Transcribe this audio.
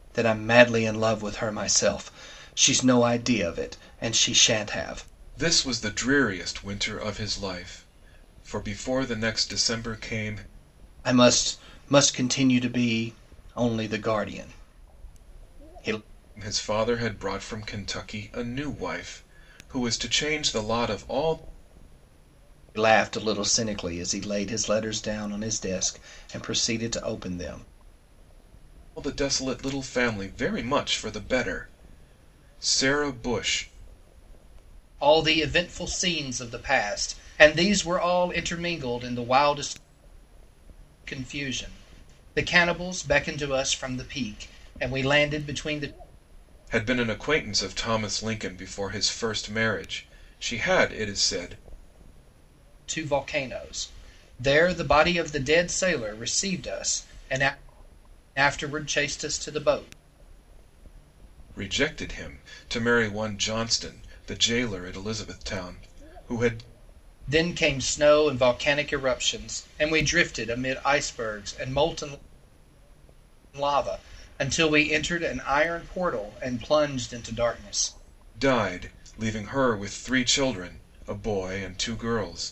that I'm madly in love with her myself. She's no idea of it, and she shan't have. This was the dreariest winter of his life, for before the next December came, I must continue to be only the guardian. His father had brought from Kentucky a new wife, who was to change the lot of all. He laughed a little cynically as he laid his letters down on his desk and proceeded to open them. All the desolate little family very much for the better. Sarah Bush. All the eventful scenes of the past, and these were all intermingled in the wildest confusion. The cannibals beckoned to us from the peak, and we landed between the... Had been an acquaintance of Thomas Lincoln before his first marriage. She had, it is said, 2 volcanoes. There the body of the dead sailor received us, and afterward chased us to the boat. Rejected him to marry one Johnston, the jailer at Elizabethtown, who had... Then came snow and volcanic eruptions, and we drifted amid icebergs and molten lava until we entered an iron portal and plunged into darkness. Died, leaving her with 3 children, a boy and 2 girls.